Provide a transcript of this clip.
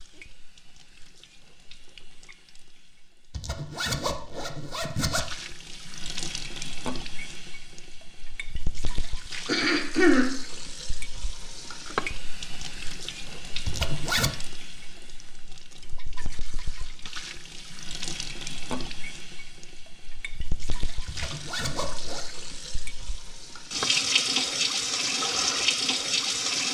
(no speech)